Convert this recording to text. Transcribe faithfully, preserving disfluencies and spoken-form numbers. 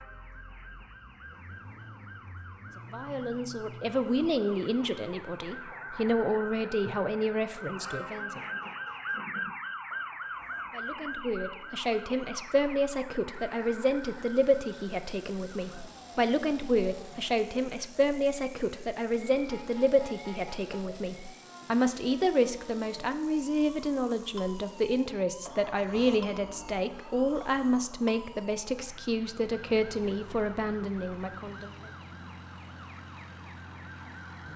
The violence or ever willingly injured anybody. You know already how any reference to events are. I looked and weird. I showed him as firmly as I could that I resented the liberty he had taken with me. By look and word, I showed him as firmly as I could that I resented the liberty he had taken with me. I must either risk the most unreserved acknowledgment of the interests that I really had at stake, or I must make the best excuse that occurred to me for abandoning my contemplation.